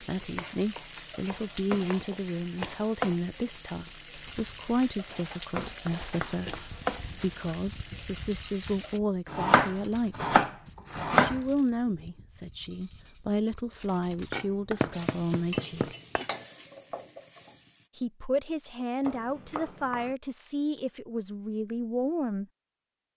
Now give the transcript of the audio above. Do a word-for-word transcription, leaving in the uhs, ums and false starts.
That evening, the little bee entered the room and told him that this task was quite as difficult as the first, because the sisters were all exactly alike. "But you will know me," said she, "by a little fly which you will discover on my cheek." He put his hand out to the fire to see if it was really warm.